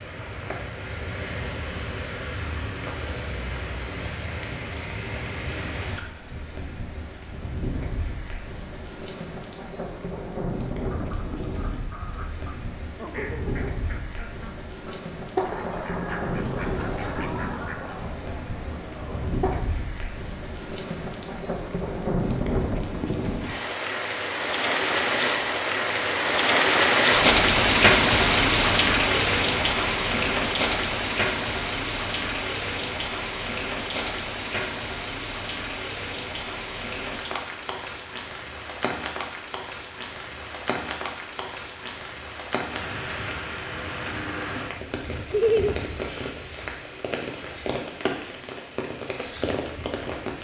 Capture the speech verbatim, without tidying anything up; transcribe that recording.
(no speech)